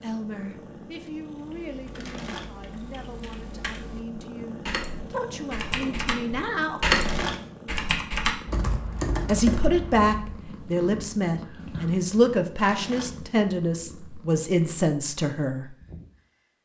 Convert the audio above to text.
Elmer, if you really believe I never wanted to act mean to you, don't you act mean to me now. As he put it back, their lips met, and his look of passionate tenderness was incense to her.